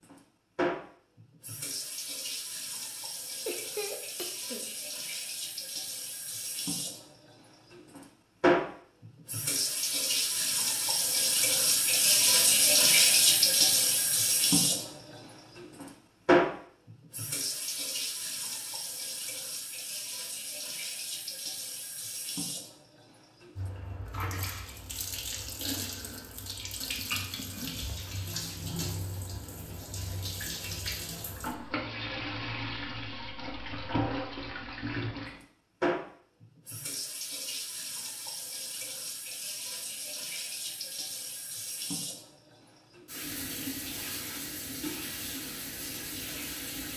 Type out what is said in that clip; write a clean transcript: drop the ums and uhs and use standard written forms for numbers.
(no speech)